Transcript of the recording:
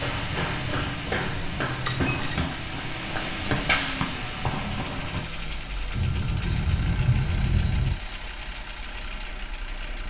(no speech)